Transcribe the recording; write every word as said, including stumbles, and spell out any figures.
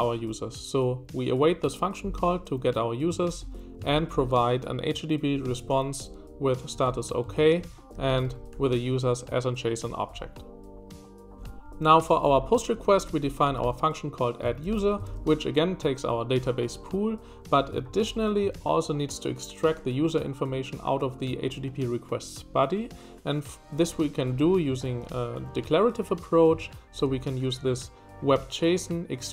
our users. So we await this function call to get our users and provide an H T T P response with status OK and with the users as a JSON object. Now for our post request, we define our function called addUser, which again takes our database pool, but additionally also needs to extract the user information out of the H T T P requests body. And this we can do using a declarative approach. So we can use this web JSON